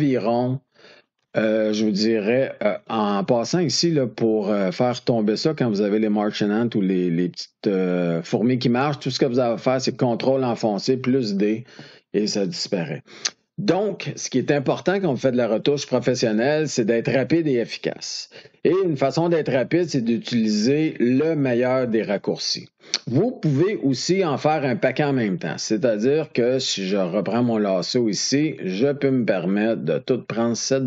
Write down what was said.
environ, je vous dirais, en passant ici là, pour faire tomber ça, quand vous avez les marching ants ou les petites fourmis qui marchent, tout ce que vous avez à faire, c'est contrôle enfoncé plus D et ça disparaît. Donc, ce qui est important quand on fait de la retouche professionnelle, c'est d'être rapide et efficace. Et une façon d'être rapide, c'est d'utiliser le meilleur des raccourcis. Vous pouvez aussi en faire un paquet en même temps. C'est-à-dire que si je reprends mon lasso ici, je peux me permettre de tout prendre cette